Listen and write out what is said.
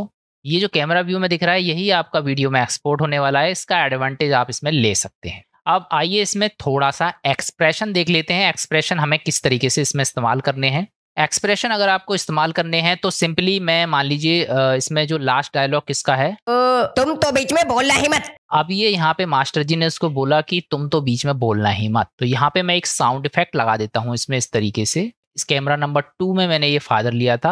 ये जो camera view में दिख रहा है यही आपका वीडियो में एक्सपोर्ट होने वाला है। इसका एडवांटेज आप इसमें ले सकते हैं। अब आइए इसमें थोड़ा सा एक्सप्रेशन देख लेते हैं। एक्सप्रेशन हमें किस तरीके से इसमें इस्तेमाल करने हैं। एक्सप्रेशन अगर आपको इस्तेमाल करने हैं तो सिंपली मैं मान लीजिए इसमें जो लास्ट डायलॉग किसका है, तुम तो बीच में बोलना ही मत। अब ये यहाँ पे मास्टर जी ने इसको बोला कि तुम तो बीच में बोलना ही मत। तो यहाँ पे मैं एक साउंड इफेक्ट लगा देता हूँ इसमें इस तरीके से। इस कैमरा नंबर 2 में मैंने ये फादर लिया था।